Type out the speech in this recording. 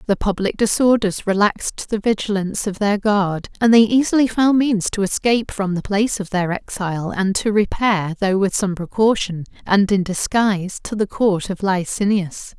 The public disorders relaxed the vigilance of their guard, and they easily found means to escape from the place of their exile and to repair, though with some precaution, and in disguise, to the court of Licinius.